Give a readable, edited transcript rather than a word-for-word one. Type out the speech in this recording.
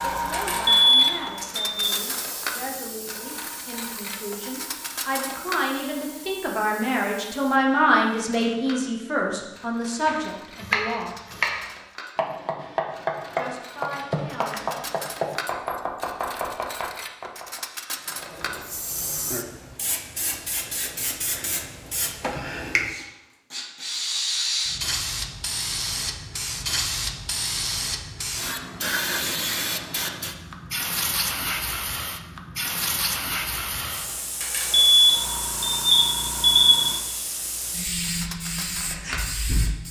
I decline even to think of our marriage till my mind is made easy first on the subject of the law. Just 5 pounds.